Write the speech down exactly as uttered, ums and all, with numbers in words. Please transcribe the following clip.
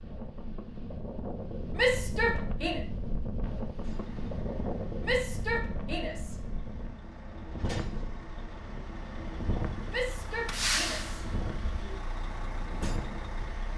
Mister Penis. Mister Penis. Mister Penis.